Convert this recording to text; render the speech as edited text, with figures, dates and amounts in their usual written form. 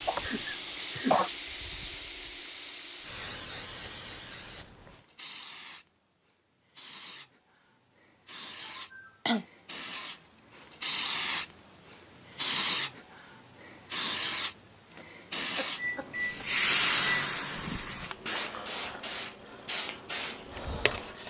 (no speech)